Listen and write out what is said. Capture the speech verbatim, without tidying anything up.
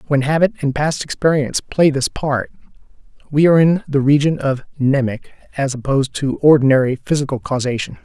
when habit and past experience play this part. We are in the region of mnemic as opposed to ordinary physical causation.